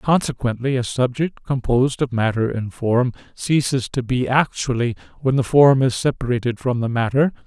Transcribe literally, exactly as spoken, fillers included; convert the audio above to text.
Consequently, a subject composed of matter and form ceases to be actually when the form is separated from the matter,